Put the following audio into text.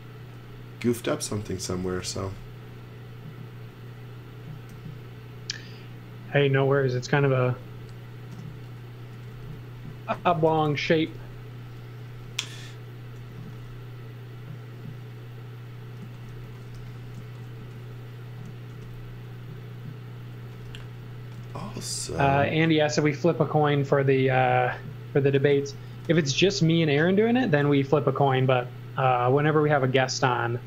goofed up something somewhere, so. Hey, no worries. It's kind of a oblong shape. Also, Andy asked if we flip a coin for the debates. If it's just me and Aaron doing it, then we flip a coin. But whenever we have a guest on,